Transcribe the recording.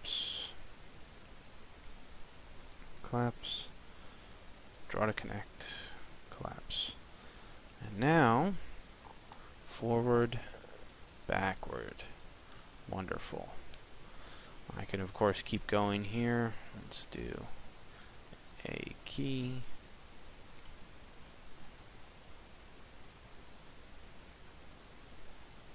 collapse, draw to connect, collapse. And now, forward, backward. Wonderful. I can of course keep going here. Let's do a key.